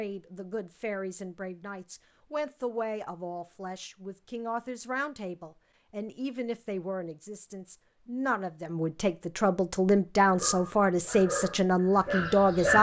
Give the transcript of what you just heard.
the good fairies and brave knights went the way of all flesh with King Arthur's Round Table, and even if they were in existence, none of them would take the trouble to limp down so far to save such an unlucky dog as